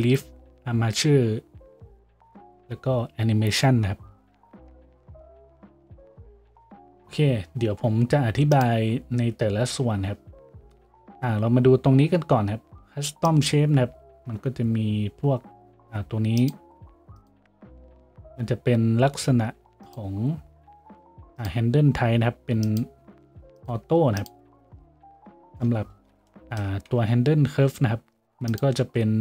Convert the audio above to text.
Leaf มาชื่อแล้วก็ Animation นะครับโอเคเดี๋ยวผมจะอธิบายในแต่ละส่วนครับเรามาดูตรงนี้กันก่อนครับ Custom Shape นะครับมันก็จะมีพวกตัวนี้มันจะเป็นลักษณะของHandle Type นะครับเป็นออโต้นะครับสำหรับตัว Handle Curve นะครับมันก็จะเป็น